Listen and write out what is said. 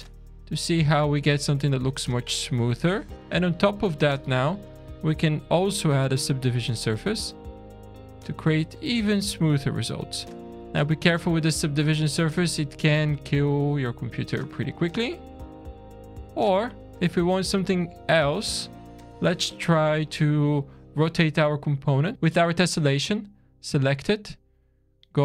to see how we get something that looks much smoother. And on top of that now, we can also add a subdivision surface to create even smoother results. Now be careful with the subdivision surface, it can kill your computer pretty quickly. Or if we want something else, let's try to rotate our component with our tessellation. Select it,